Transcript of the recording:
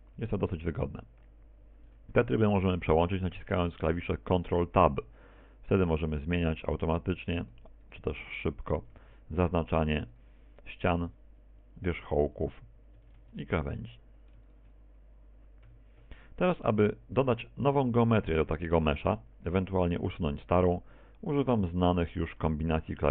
Jest to dosyć wygodne. Te tryby możemy przełączyć naciskając klawisze Ctrl-Tab. Wtedy możemy zmieniać automatycznie, czy też szybko, zaznaczanie ścian, wierzchołków i krawędzi. Teraz, aby dodać nową geometrię do takiego mesza, ewentualnie usunąć starą, używam znanych już kombinacji klawiszy